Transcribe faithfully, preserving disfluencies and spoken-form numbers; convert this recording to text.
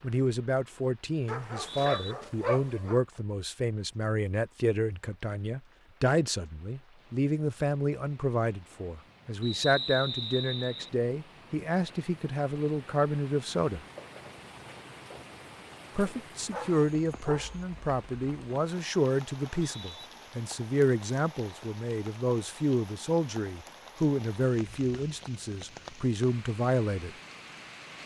When he was about fourteen, his father, who owned and worked the most famous marionette theater in Catania, died suddenly, leaving the family unprovided for. As we sat down to dinner next day, he asked if he could have a little carbonate of soda. Perfect security of person and property was assured to the peaceable, and severe examples were made of those few of the soldiery who, in a very few instances, presumed to violate it.